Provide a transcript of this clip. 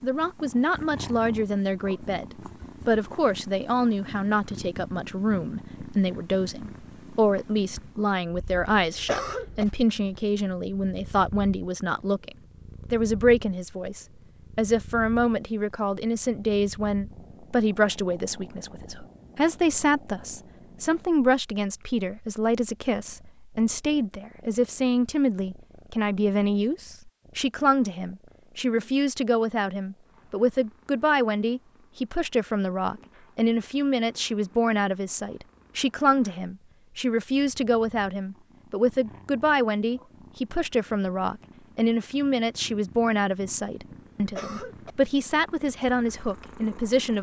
The rock was not much larger than their great bed, but of course they all knew how not to take up much room, and they were dozing, or at least lying with their eyes shut, and pinching occasionally when they thought Wendy was not looking. There was a break in his voice, as if for a moment he recalled innocent days but he brushed away this weakness with his hook. As they sat thus, something brushed against Peter as light as a kiss, and stayed there, as if saying timidly, "Can I be of any use?" She clung to him. She refused to go without him, but with a "Goodbye, Wendy," he pushed her from the rock, and in a few minutes she was borne out of his sight. She clung to him. She refused to go without him, but with a "Goodbye, Wendy," he pushed her from the rock, and in a few minutes she was borne out of his sight. But he sat with his head on his hook, in a position of